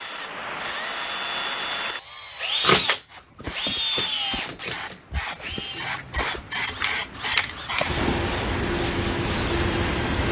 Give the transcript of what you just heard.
(no speech)